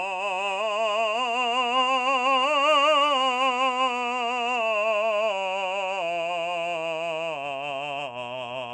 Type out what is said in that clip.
(no speech)